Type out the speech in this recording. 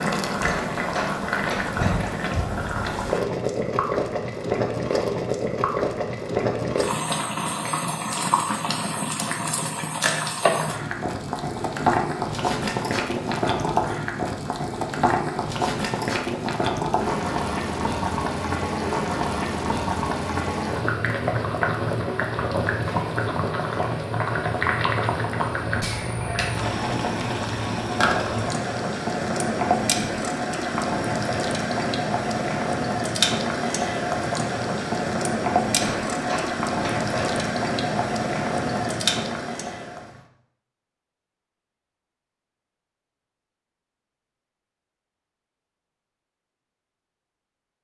(no speech)